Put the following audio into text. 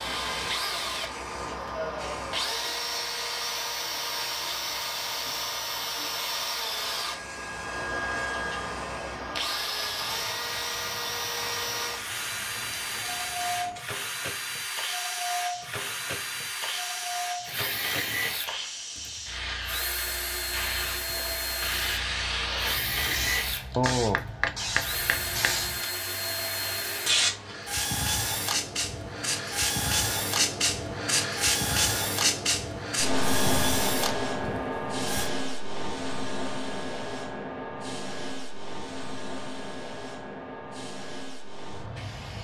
(no speech)